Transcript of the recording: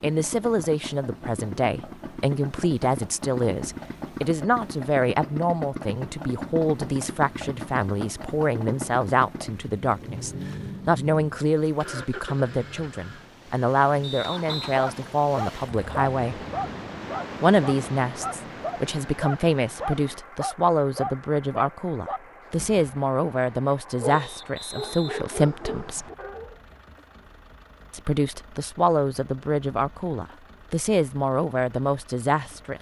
In the civilization of the present day, incomplete as it still is, it is not a very abnormal thing to behold these fractured families pouring themselves out into the darkness, not knowing clearly what has become of their children, and allowing their own entrails to fall on the public highway. One of these nests, which has become famous, produced the swallows of the Bridge of Arcola. This is, moreover, the most disastrous of social symptoms. Produced the swallows of the Bridge of Arcola. This is, moreover, the most disastrous